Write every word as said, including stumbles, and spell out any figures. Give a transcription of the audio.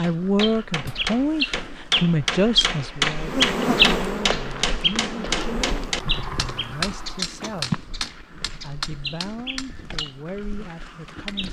I work at the point to make just as well. Rest yourself. I'll be bound for worry at the coming